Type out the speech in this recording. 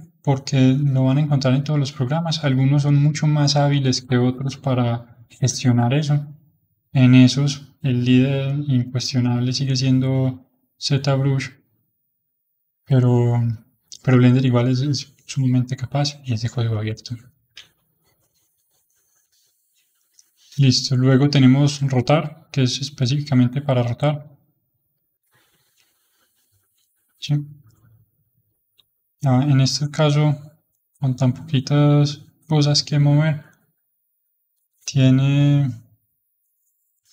porque lo van a encontrar en todos los programas. Algunos son mucho más hábiles que otros para gestionar eso. En esos, el líder incuestionable sigue siendo ZBrush, pero Blender igual es sumamente capaz y es de código abierto. Listo, luego tenemos rotar, que es específicamente para rotar. ¿Sí? En este caso, con tan poquitas cosas que mover, tiene